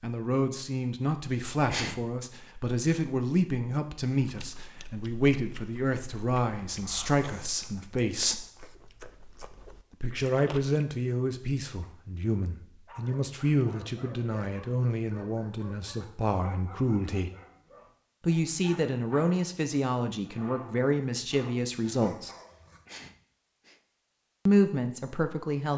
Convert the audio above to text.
and the road seemed not to be flat before us, but as if it were leaping up to meet us, and we waited for the earth to rise and strike us in the face. The picture I present to you is peaceful and human, and you must feel that you could deny it only in the wantonness of power and cruelty. But you see that an erroneous physiology can work very mischievous results. Movements are perfectly healthy.